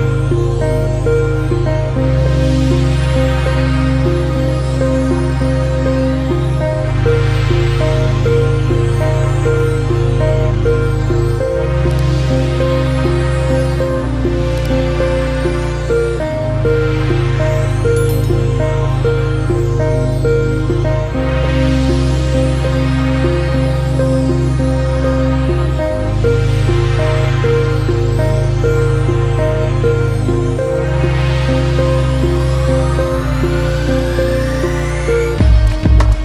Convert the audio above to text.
(no speech)